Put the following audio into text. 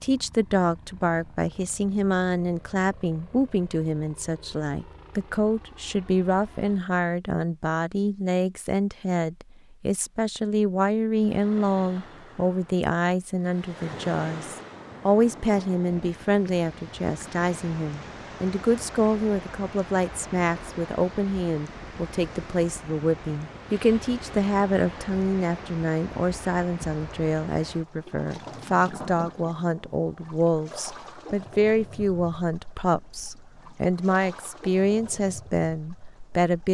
Teach the dog to bark by hissing him on and clapping, whooping to him and such like. The coat should be rough and hard on body, legs, and head, especially wiry and long over the eyes and under the jaws. Always pet him and be friendly after chastising him, and a good scolding with a couple of light smacks with open hand will take the place of a whipping. You can teach the habit of tonguing after night or silence on the trail as you prefer. Fox dog will hunt old wolves, but very few will hunt pups. And my experience has been that a bit